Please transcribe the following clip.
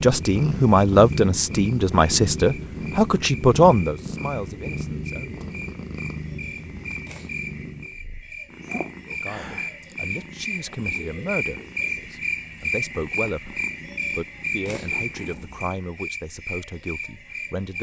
Justine, whom I loved and esteemed as my sister, how could she put on those smiles of innocence only and yet she has committed a murder, and they spoke well of her, but fear and hatred of the crime of which they supposed her guilty rendered